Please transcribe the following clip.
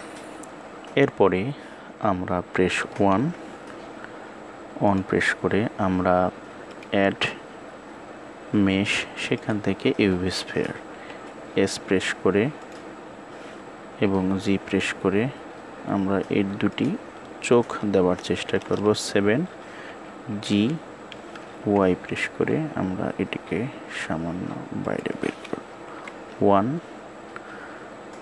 এরপরে আমরা press 1 on press করে আমরা অ্যাড মেশ সেখান থেকে ইউভি স্ফিয়ার এস প্রেস করে এবং জি প্রেস করে আমরা এই দুটি চোখ দেওয়ার চেষ্টা করব 7 জি ওয়াই প্রেস করে আমরা এটিকে সামান্য বাইরে বের করব 1